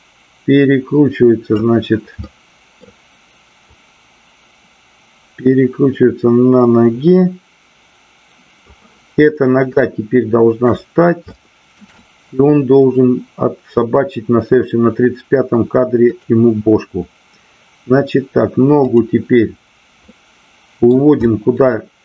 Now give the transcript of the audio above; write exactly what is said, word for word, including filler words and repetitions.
перекручивается, значит, перекручивается на ноге. Эта нога теперь должна встать, и он должен отсобачить на совершенно тридцать пятом кадре ему бошку. Значит так, ногу теперь уводим куда